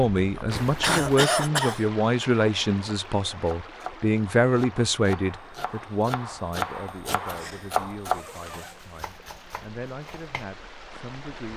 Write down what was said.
me as much of the workings of your wise relations as possible, being verily persuaded that one side or the other would have yielded by this time, and then I should have had some degree